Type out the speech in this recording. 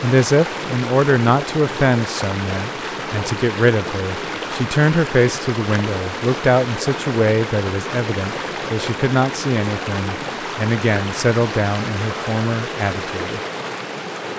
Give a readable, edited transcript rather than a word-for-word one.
And as if, in order not to offend Sonia, and to get rid of her, she turned her face to the window, looked out in such a way that it was evident that she could not see anything, and again settled down in her former attitude.